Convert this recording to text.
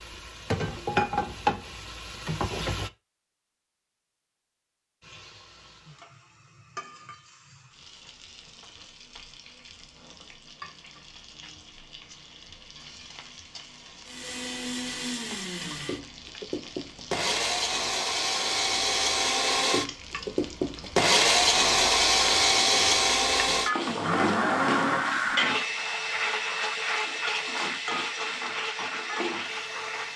(no speech)